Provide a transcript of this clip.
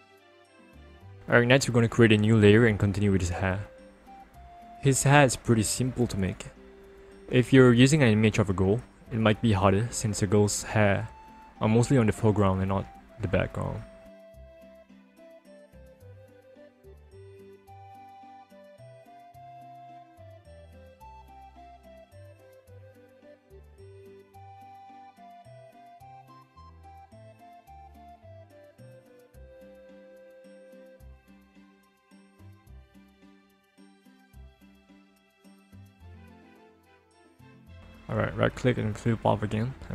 Alright, next we're going to create a new layer and continue with his hair. His hair is pretty simple to make. If you're using an image of a girl, it might be harder since a girl's hair are mostly on the foreground and not the background. Alright, right click and flip off again.